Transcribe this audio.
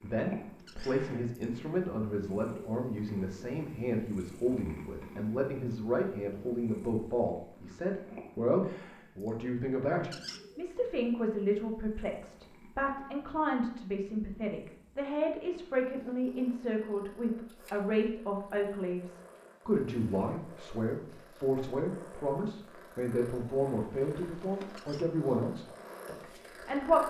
Then, placing his instrument under his left arm using the same hand he was holding it with, and letting his right hand holding the boat fall, he said, "Well, what do you think of that?" Mr. Fink was a little perplexed, but inclined to be sympathetic. The head is frequently encircled with a wreath of oak leaves. "Couldn't you lie, swear, forswear, promise, and then perform or fail to perform, like everyone else?" "And what